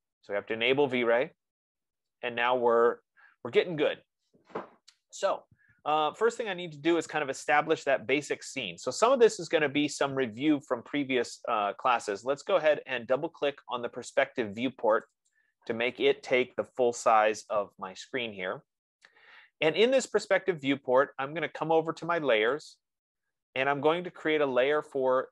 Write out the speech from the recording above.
So we have to enable V-Ray, and now we're getting good. So first thing I need to do is kind of establish that basic scene. So some of this is going to be some review from previous classes. Let's go ahead and double click on the perspective viewport to make it take the full size of my screen here. And in this perspective viewport, I'm going to come over to my layers, and I'm going to create a layer for